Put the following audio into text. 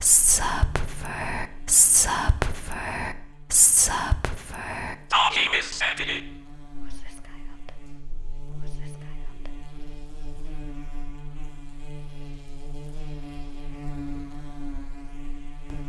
Subver. Talking is sanity. What's this guy up to?